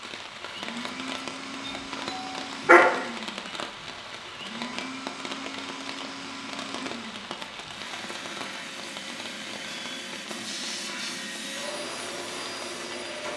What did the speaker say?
(no speech)